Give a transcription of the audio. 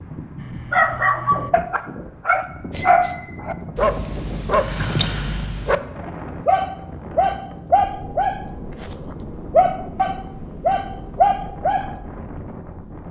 (no speech)